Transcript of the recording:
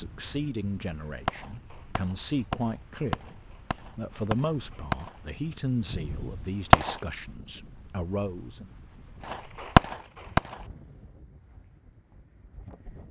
succeeding generation can see quite clearly that for the most part the heat and zeal of these discussions arose